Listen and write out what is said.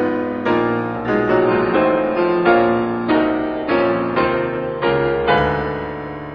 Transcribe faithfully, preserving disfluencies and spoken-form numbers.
(no speech)